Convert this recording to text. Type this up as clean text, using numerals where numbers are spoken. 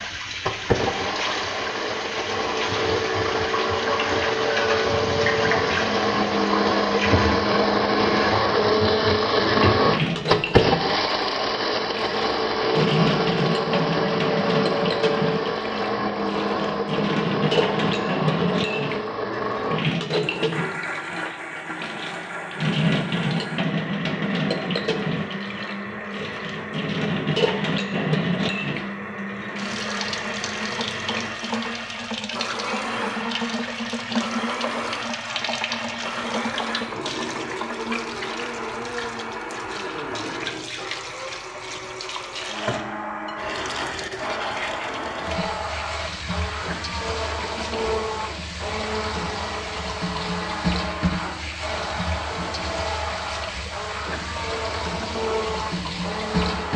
(no speech)